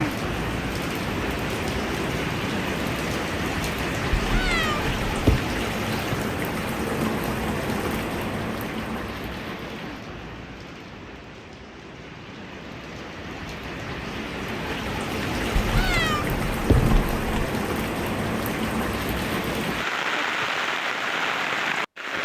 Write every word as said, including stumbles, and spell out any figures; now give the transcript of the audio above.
(no speech)